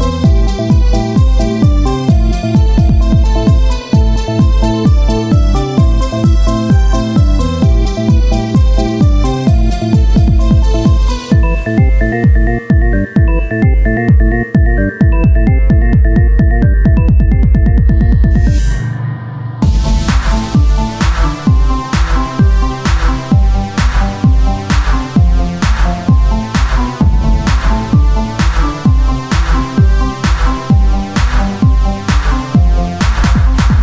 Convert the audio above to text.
(no speech)